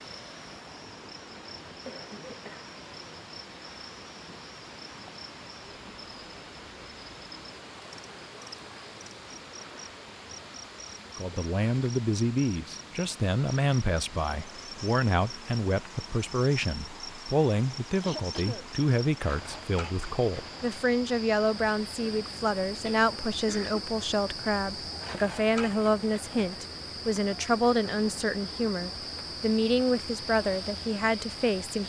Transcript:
Called the Land of the Busy Bees. Just then, a man passed by, worn out and wet with perspiration, pulling, with difficulty, 2 heavy carts filled with coal. The fringe of yellow-brown seaweed flutters, and out pushes an opal-shelled crab. Agafea Mikhailovna's hint was in a troubled and uncertain humor. The meeting with his brother that he had to face seemed